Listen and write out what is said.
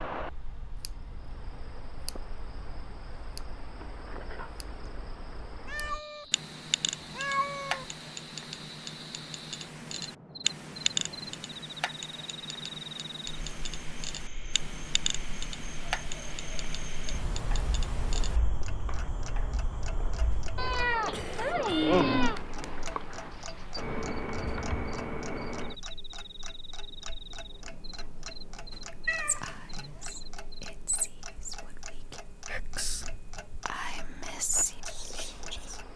(no speech)